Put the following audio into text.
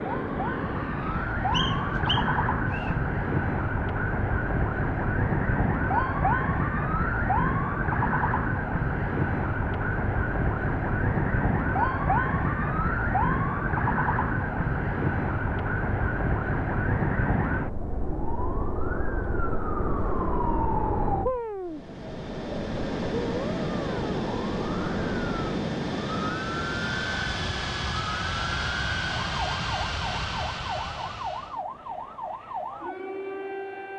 (no speech)